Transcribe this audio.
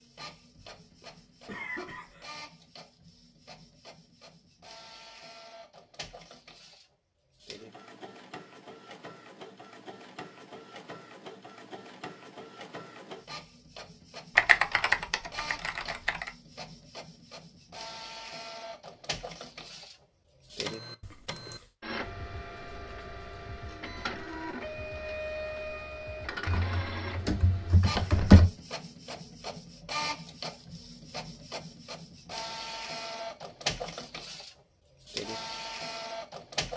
(no speech)